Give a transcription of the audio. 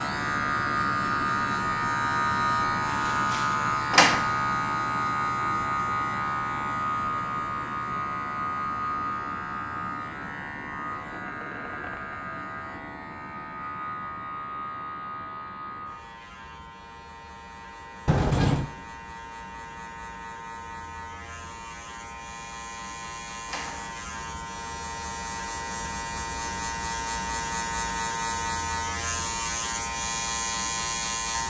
(no speech)